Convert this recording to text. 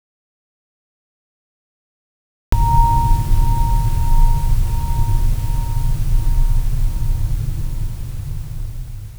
(no speech)